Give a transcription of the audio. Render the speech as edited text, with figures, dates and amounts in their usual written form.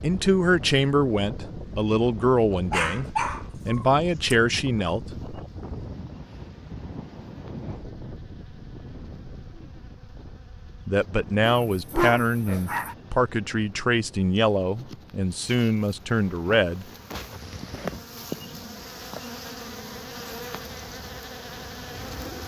Into her chamber went a little girl one day, and by a chair she knelt. That but now was patterned and parquetry traced in yellow, and soon must turn to red.